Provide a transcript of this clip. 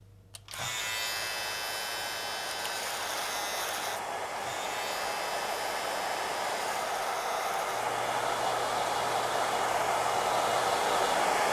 (no speech)